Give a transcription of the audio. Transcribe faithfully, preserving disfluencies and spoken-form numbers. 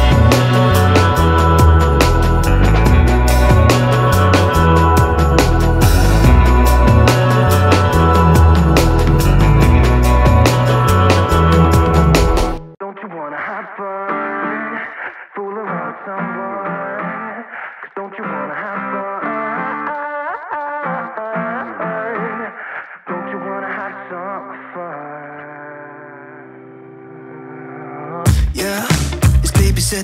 Yeah, this baby said